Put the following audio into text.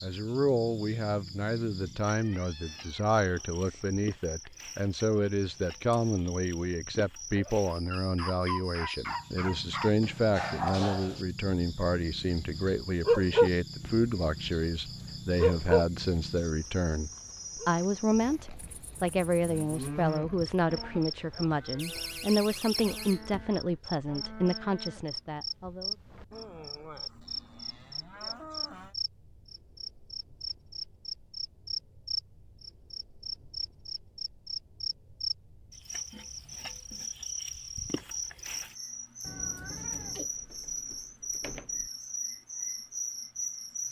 As a rule, we have neither the time nor the desire to look beneath it, and so it is that commonly we accept people on their own valuation. It is a strange fact that none of the returning party seem to greatly appreciate the food luxuries they have had since their return. I was romantic, like every other English fellow who is not a premature curmudgeon, and there was something indefinitely pleasant in the consciousness that, although...